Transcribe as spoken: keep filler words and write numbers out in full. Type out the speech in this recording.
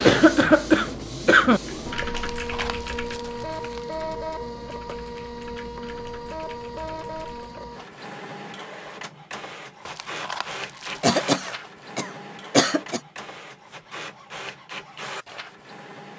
(no speech)